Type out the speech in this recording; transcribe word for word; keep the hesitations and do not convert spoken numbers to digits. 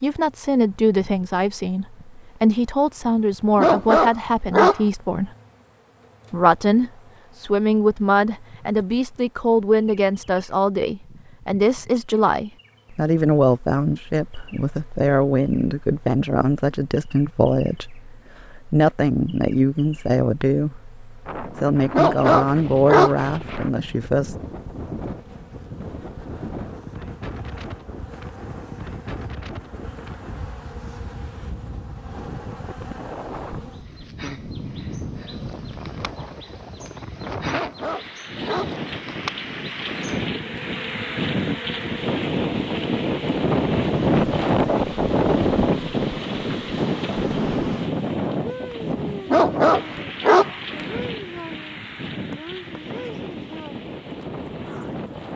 You've not seen it do the things I've seen. And he told Saunders more of what had happened at Eastbourne. Rotten, swimming with mud, and a beastly cold wind against us all day. And this is July. Not even a well-found ship with a fair wind could venture on such a distant voyage. Nothing that you can say would do. They'll make me go on board a raft unless you first...